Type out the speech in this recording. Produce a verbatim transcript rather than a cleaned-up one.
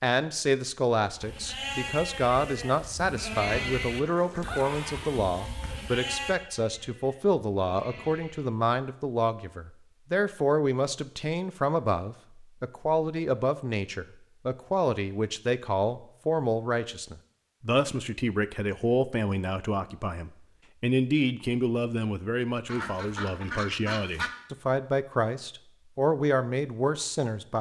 And, say the scholastics, because God is not satisfied with a literal performance of the law, but expects us to fulfill the law according to the mind of the lawgiver. Therefore we must obtain from above a quality above nature, a quality which they call formal righteousness. Thus Mister Tebrick had a whole family now to occupy him, and indeed came to love them with very much of a father's love and partiality. Justified by Christ, or we are made worse sinners by